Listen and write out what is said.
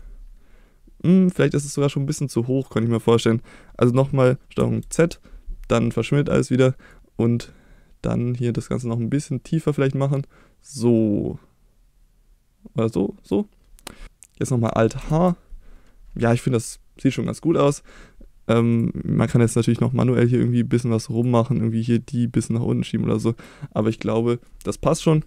Vielleicht ist es sogar schon ein bisschen zu hoch, kann ich mir vorstellen. Also nochmal Steuerung Z, dann verschwindet alles wieder und dann hier das Ganze noch ein bisschen tiefer vielleicht machen. So. Oder so. Jetzt nochmal Alt H. Ja, ich finde, das sieht schon ganz gut aus. Man kann jetzt natürlich noch manuell hier irgendwie ein bisschen was rummachen, irgendwie hier die ein bisschen nach unten schieben oder so. Aber ich glaube, das passt schon.